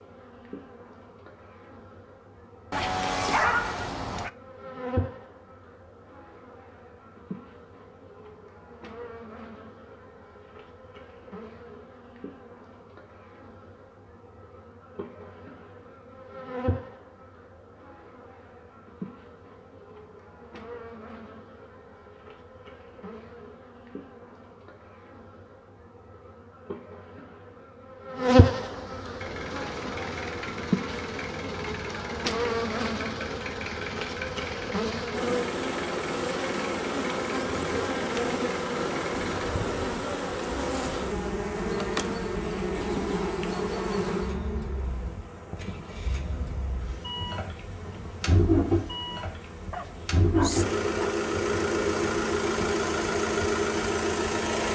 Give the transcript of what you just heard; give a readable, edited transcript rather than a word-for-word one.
(no speech)